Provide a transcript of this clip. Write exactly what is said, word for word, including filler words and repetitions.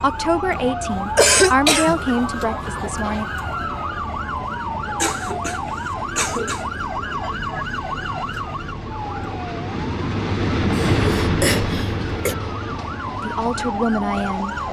October eighteenth, Armadale came to breakfast this morning. The altered woman I am.